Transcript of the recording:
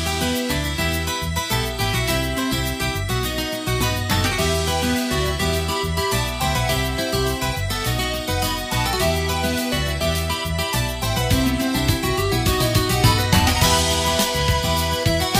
(no speech)